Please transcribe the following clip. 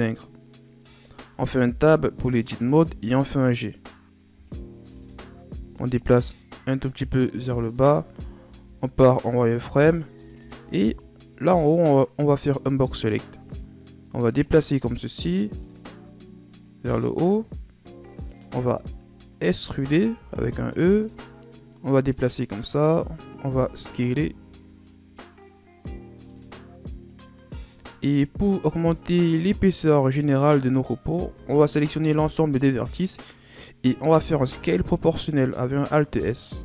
On fait un tab pour l'édit mode et on fait un G. On déplace un tout petit peu vers le bas. On part en wireframe. Et là en haut, on va faire un box select. On va déplacer comme ceci vers le haut. On va extruder avec un E. On va déplacer comme ça. On va scaler. Et pour augmenter l'épaisseur générale de nos repos, on va sélectionner l'ensemble des vertices et on va faire un scale proportionnel avec un Alt S.